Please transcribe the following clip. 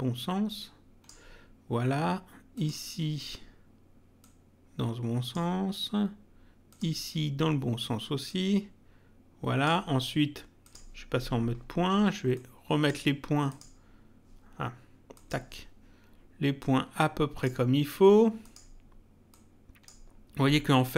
bon sens. Voilà, ici dans ce bon sens, ici dans le bon sens aussi. Voilà, ensuite je vais passer en mode point, je vais remettre les points, tac, les points à peu près comme il faut. Vous voyez qu'en fait